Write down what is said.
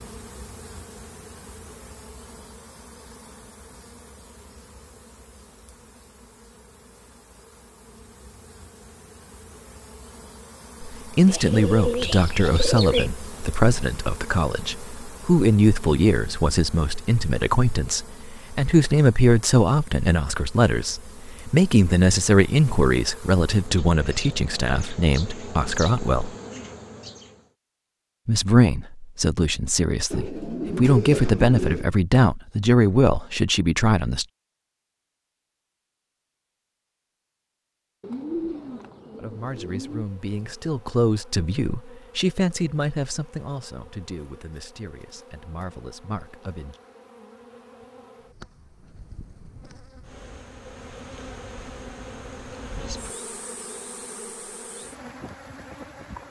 instantly wrote to Dr. O'Sullivan, the president of the college, who in youthful years was his most intimate acquaintance, and whose name appeared so often in Oscar's letters, making the necessary inquiries relative to one of the teaching staff named Oscar Otwell. "Miss Vrain," said Lucian seriously, "if we don't give her the benefit of every doubt, the jury will, should she be tried on this." But of Marjorie's room being still closed to view, she fancied might have something also to do with the mysterious and marvelous mark of